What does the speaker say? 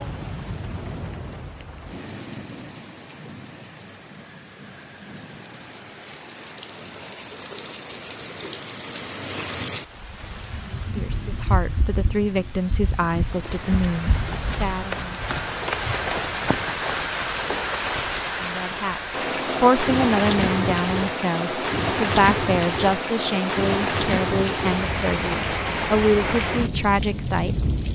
Pierced his heart for the 3 victims whose eyes looked at the moon, sad and red hats, forcing another man down in the snow, his back bare just as shamefully, terribly, and absurdly, a ludicrously tragic sight.